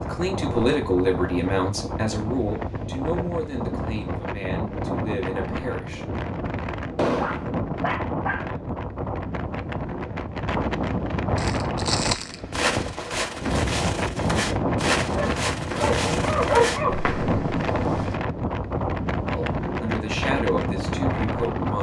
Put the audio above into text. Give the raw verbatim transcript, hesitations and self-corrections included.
Claim to political liberty amounts, as a rule, to no more than the claim of a man to live in a parish. Under the shadow of this too potent